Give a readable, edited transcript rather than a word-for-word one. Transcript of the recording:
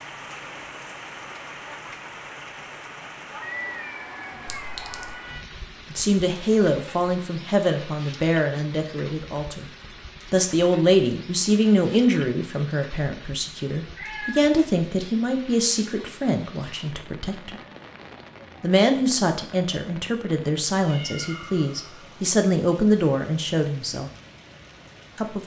It seemed a halo falling from heaven upon the bare and undecorated altar. Thus the old lady, receiving no injury from her apparent persecutor, began to think that he might be a secret friend watching to protect her. The man who sought to enter interpreted their silence as he pleased. He suddenly opened the door and showed himself. A cup of